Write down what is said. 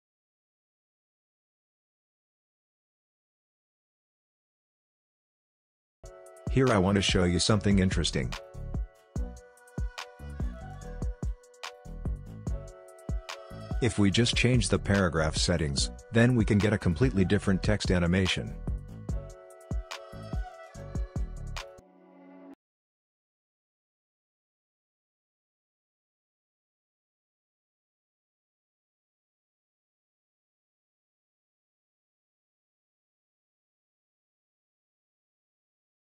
Here I want to show you something interesting. If we just change the paragraph settings, then we can get a completely different text animation.